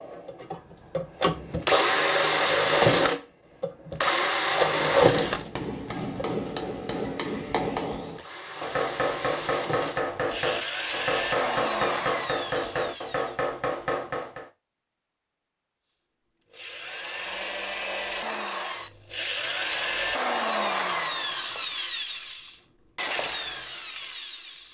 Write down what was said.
(no speech)